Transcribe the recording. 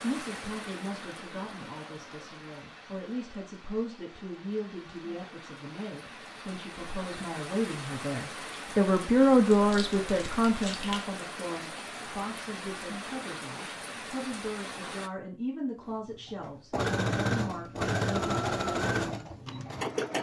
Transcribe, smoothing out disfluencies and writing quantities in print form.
Mrs. Huntley must have forgotten all this disarray, or at least had supposed it to have yielded to the efforts of the maid when she proposed my awaiting her there. There were bureau drawers with their contents half on the floor, boxes with their covers on, cupboard doors ajar, and even the closet shelves.